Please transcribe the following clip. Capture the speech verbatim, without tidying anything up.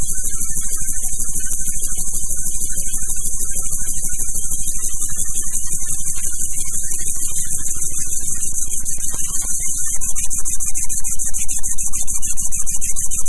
(no speech)